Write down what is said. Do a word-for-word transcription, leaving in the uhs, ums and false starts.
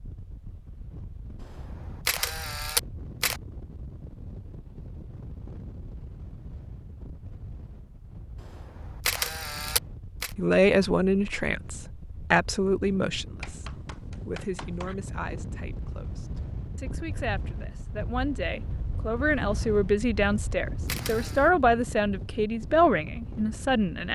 He lay as one in a trance, absolutely motionless, with his enormous eyes tight closed. Six weeks after this, that one day, Clover and Elsie were busy downstairs. They were startled by the sound of Katie's bell ringing in a sudden and